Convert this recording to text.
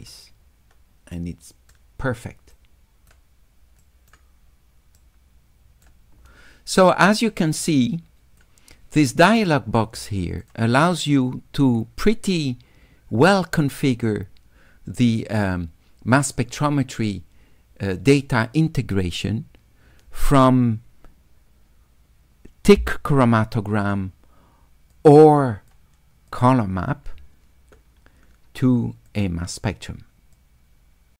and it's perfect. So as you can see, this dialog box here allows you to pretty well configure the mass spectrometry data integration from tick chromatogram or color map to a mass spectrum.